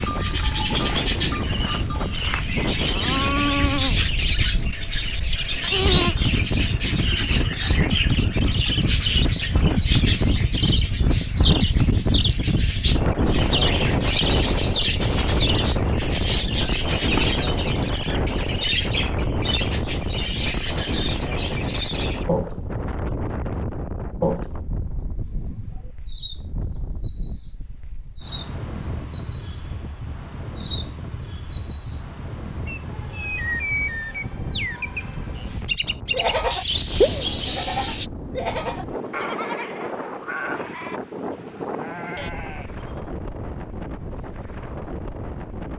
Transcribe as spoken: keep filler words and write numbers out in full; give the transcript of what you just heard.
(no speech)